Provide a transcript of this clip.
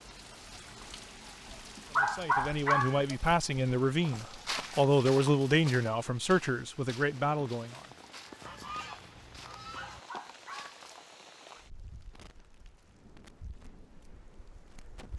on the sight of anyone who might be passing in the ravine, although there was little danger now from searchers with a great battle going on.